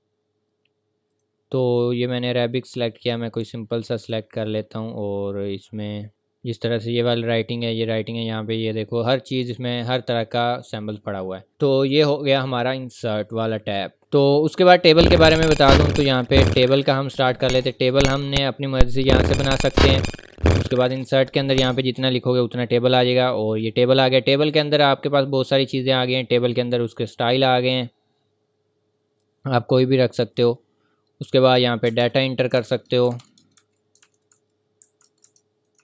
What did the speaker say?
तो ये मैंने अरेबिक सेलेक्ट किया, मैं कोई सिंपल सा सिलेक्ट कर लेता हूँ। और इसमें जिस तरह से ये वाली राइटिंग है, ये राइटिंग है यहाँ पे, ये देखो हर चीज़ इसमें हर तरह का सैम्पल पड़ा हुआ है। तो ये हो गया हमारा इंसर्ट वाला टैब। तो उसके बाद टेबल के बारे में बता दूँ तो यहाँ पे टेबल का हम स्टार्ट कर लेते। टेबल हमने अपनी मर्ज़ी यहाँ से बना सकते हैं। उसके बाद इंसर्ट के अंदर यहाँ पे जितना लिखोगे उतना टेबल आ जाएगा। और ये टेबल आ गया। टेबल के अंदर आपके पास बहुत सारी चीज़ें आ गई हैं। टेबल के अंदर उसके स्टाइल आ गए हैं, आप कोई भी रख सकते हो। उसके बाद यहाँ पे डाटा इंटर कर सकते हो।